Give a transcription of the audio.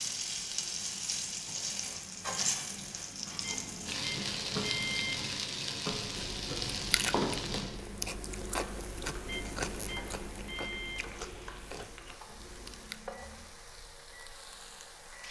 (no speech)